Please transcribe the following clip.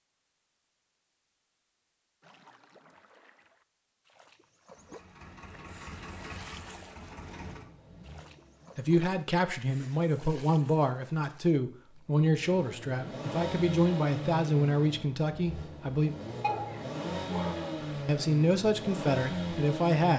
If you had captured him, it might have put one bar, if not two, on your shoulder strap. If I could be joined by 1,000 when I reach Kentucky, I believe I have seen no such Confederate, and if I had,